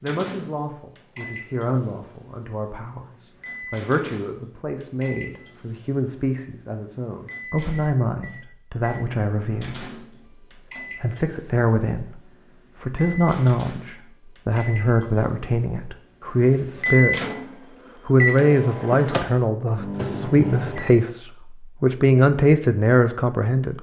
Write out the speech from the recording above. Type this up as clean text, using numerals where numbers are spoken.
There much is lawful, which is here unlawful unto our powers, by virtue of the place made for the human species as its own. Open thy mind to that which I reveal, and fix it there within, for 'tis not knowledge, the having heard without retaining it, created spirit, who in the rays of life eternal doth the sweetness taste, which being untasted ne'er is comprehended.